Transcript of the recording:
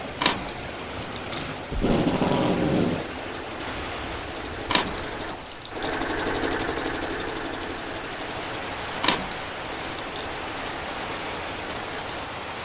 (no speech)